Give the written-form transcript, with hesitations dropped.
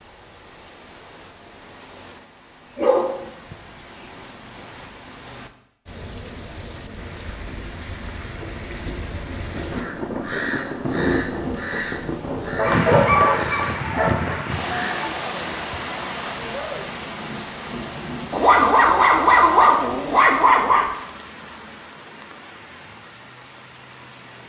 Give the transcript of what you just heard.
(no speech)